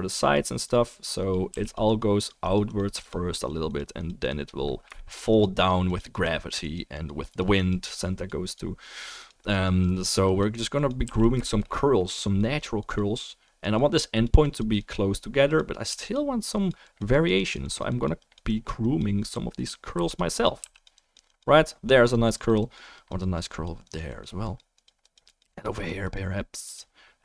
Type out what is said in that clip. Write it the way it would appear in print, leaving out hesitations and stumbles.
the sides and stuff, so it all goes outwards first a little bit, and then it will fall down with gravity and with the wind Santa goes to. So we're just gonna be grooming some curls, some natural curls, and I want this endpoint to be close together, but I still want some variation, so I'm gonna be grooming some of these curls myself. Right, there's a nice curl. I want a nice curl there as well. And over here perhaps.